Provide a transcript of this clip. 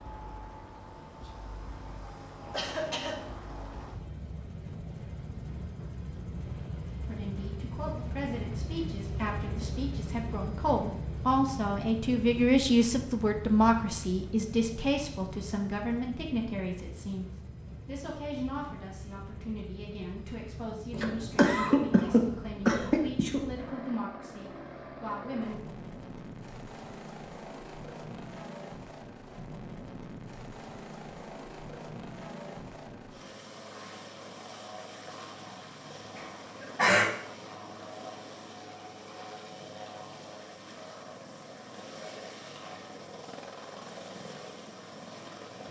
But indeed, to quote the president's speeches after the speeches have grown cold, also a too vigorous use of the word democracy is distasteful to some government dignitaries, it seems. This occasion offered us the opportunity again to expose the administration's weakness in claiming complete political democracy while women